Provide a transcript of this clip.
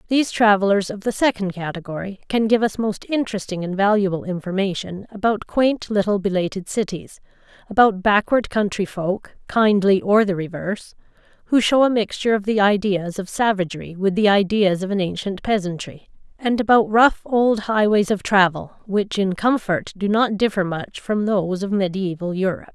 These travelers of the second category can give us most interesting and valuable information about quaint little belated cities, about backward country folk, kindly or the reverse, who show a mixture of the ideas of savagery with the ideas of an ancient peasantry, and about rough old highways of travel, which in comfort do not differ much from those of medieval Europe.